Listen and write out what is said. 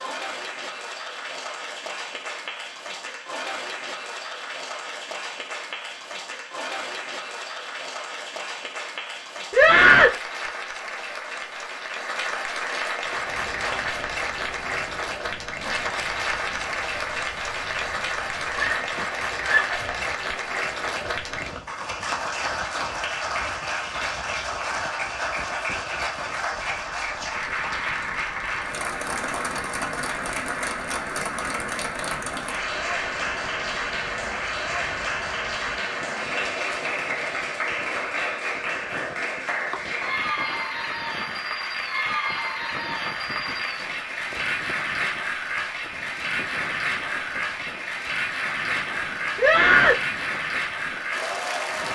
(no speech)